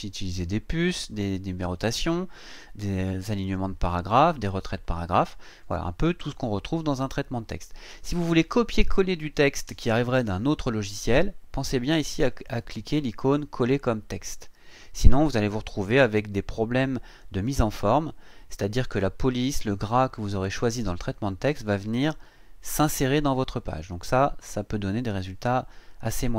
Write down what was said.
utiliser des puces, des numérotations, des alignements de paragraphes, des retraits de paragraphes, voilà un peu tout ce qu'on retrouve dans un traitement de texte. Si vous voulez copier-coller du texte qui arriverait d'un autre logiciel, pensez bien ici à cliquer l'icône coller comme texte. Sinon vous allez vous retrouver avec des problèmes de mise en forme, c'est-à-dire que la police, le gras que vous aurez choisi dans le traitement de texte va venir s'insérer dans votre page. Donc ça peut donner des résultats assez moyens.